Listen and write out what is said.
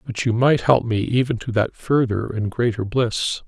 but you might help me even to that further and greater bliss.